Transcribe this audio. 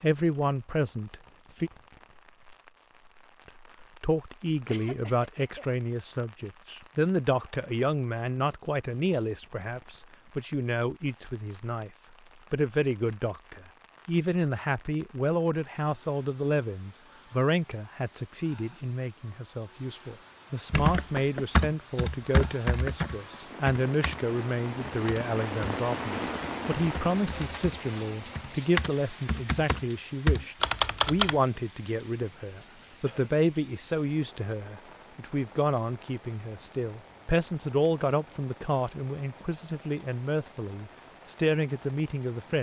Everyone present talked eagerly about extraneous subjects. Then the doctor, a young man, not quite a nihilist perhaps, but you know, eats with his knife, but a very good doctor. Even in the happy, well-ordered household of the Levins, Varenka had succeeded in making herself useful. The smart maid was sent for to go to her mistress, and Annushka remained with Darya Alexandrovna. But he promised his sister-in-law to give the lessons exactly as she wished. We wanted to get rid of her, but the baby is so used to her that we've gone on keeping her still. Peasants had all got up from the cart and were inquisitively and mirthfully staring at the meeting of the friends.